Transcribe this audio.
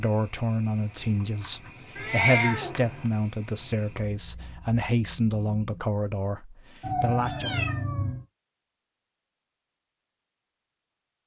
door turned on its hinges. A heavy step mounted the staircase and hastened along the corridor. The latch